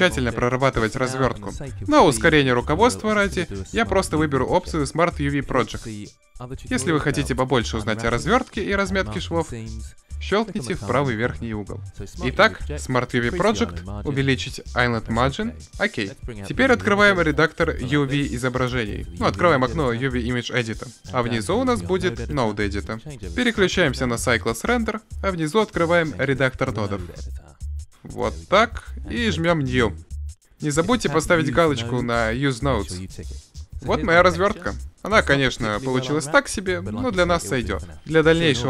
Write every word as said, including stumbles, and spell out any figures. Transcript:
тщательно прорабатывать развертку. Но ускорение руководства ради, я просто выберу опцию Smart ю ви Project. Если вы хотите побольше узнать о развертке и разметке швов, щелкните в правый верхний угол. Итак, Smart ю ви Project, увеличить Island Margin, окей. Теперь открываем редактор ю ви изображений. Ну, открываем окно ю ви Image Edit, а внизу у нас будет Node Edit. Переключаемся на Cycles Render, а внизу открываем редактор нодов. Вот так, и жмем New. Не забудьте поставить галочку на Use Nodes. Вот моя развертка. Она, конечно, получилась так себе, но для нас сойдет. Для дальнейшего